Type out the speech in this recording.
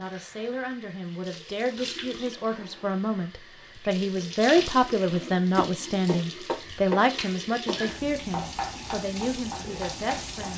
Not a sailor under him would have dared dispute his orders for a moment, but he was very popular with them notwithstanding. They liked him as much as they feared him, for they knew him to be their best friend.